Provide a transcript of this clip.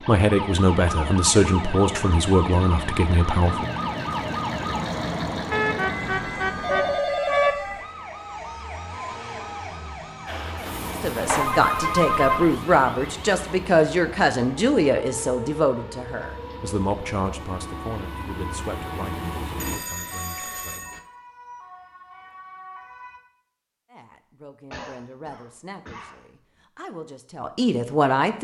My headache was no better, and the surgeon paused from his work long enough to give me a powerful. Most of us have got to take up Ruth Roberts just because your cousin Julia is so devoted to her. As the mob charged past the corner, people had swept right into the That broke in Brenda rather snappishly. I will just tell Edith what I think.